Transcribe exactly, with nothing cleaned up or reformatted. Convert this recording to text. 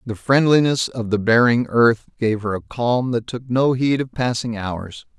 The friendliness of the bearing earth gave her a calm that took no heed of passing hours.